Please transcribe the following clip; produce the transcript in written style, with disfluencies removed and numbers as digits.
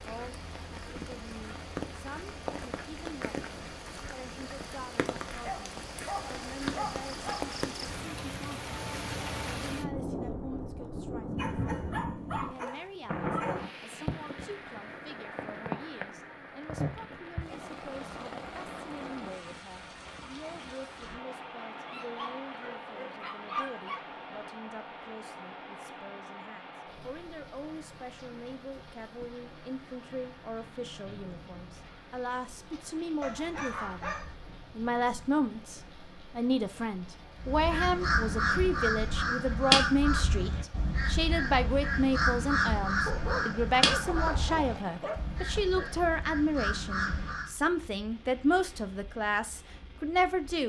Special naval, cavalry, infantry, or official uniforms. Alas, speak to me more gently, Father. In my last moments, I need a friend. Wareham was a pretty village with a broad main street, shaded by great maples and elms, with Rebecca somewhat shy of her, but she looked her admiration, something that most of the class could never do.